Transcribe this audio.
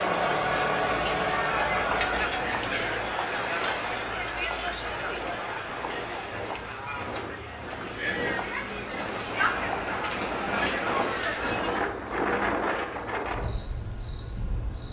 (no speech)